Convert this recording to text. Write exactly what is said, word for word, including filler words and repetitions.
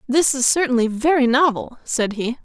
"This is certainly very novel," said he.